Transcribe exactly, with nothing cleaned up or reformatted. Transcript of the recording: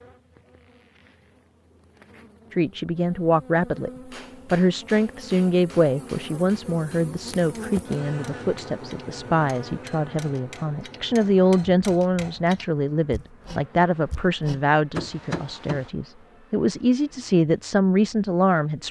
Street, she began to walk rapidly, but her strength soon gave way, for she once more heard the snow creaking under the footsteps of the spy as he trod heavily upon it. The action of the old gentlewoman was naturally livid, like that of a person vowed to secret austerities. It was easy to see that some recent alarm had